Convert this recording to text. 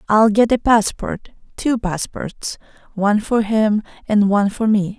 I'll get a passport, 2 passports, one for him and one for me.